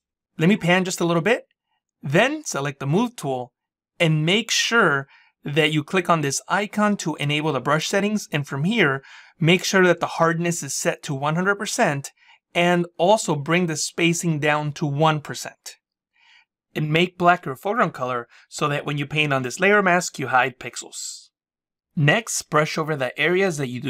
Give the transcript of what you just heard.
Let me pan just a little bit. Then select the Move tool and make sure that you click on this icon to enable the brush settings. And from here, make sure that the hardness is set to 100% and also bring the spacing down to 1%. And make black your foreground color so that when you paint on this layer mask, you hide pixels. Next, brush over the areas that you do